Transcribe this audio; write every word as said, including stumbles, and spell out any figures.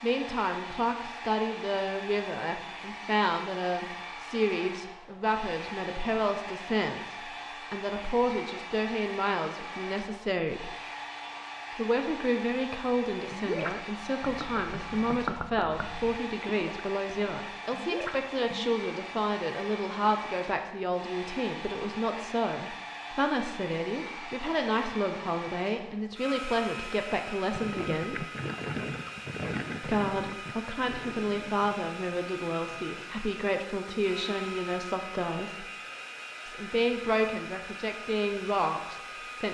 Meantime, Clark studied the river and found that a series of rapids made a perilous descent, and that a portage of thirteen miles was necessary. The weather grew very cold in December. In Circle Time, the thermometer fell to forty degrees below zero. Elsie expected her children to find it a little hard to go back to the old routine, but it was not so. "Fun," said Eddie. "We've had a nice long holiday, and it's really pleasant to get back to lessons again." "God, our kind Heavenly Father," murmured little Elsie, happy, grateful tears shining in her soft eyes. And being broken by projecting rocks,